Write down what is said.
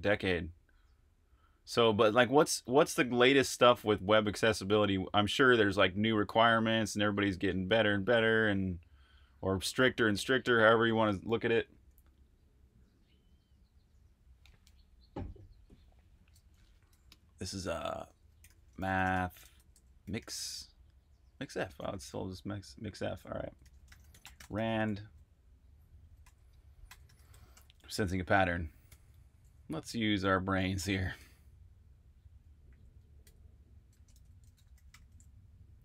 decade. So, but like, what's the latest stuff with web accessibility? I'm sure there's like new requirements, and everybody's getting better and better, and or stricter and stricter, however you want to look at it. This is Math Mixf. Oh, it's still just Mixf. All right. Rand. Sensing a pattern. Let's use our brains here.